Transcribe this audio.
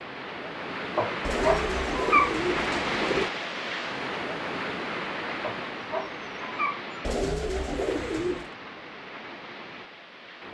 (no speech)